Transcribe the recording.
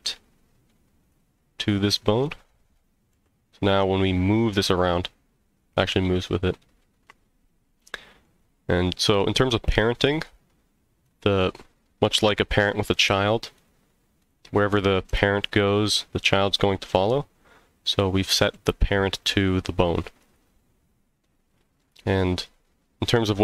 to this bone. So now when we move this around, it actually moves with it. And so in terms of parenting, much like a parent with a child, wherever the parent goes, the child's going to follow. So we've set the parent to the bone. And in terms of